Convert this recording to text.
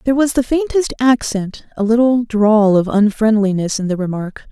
There was the faintest accent, a little drawl of unfriendliness in the remark.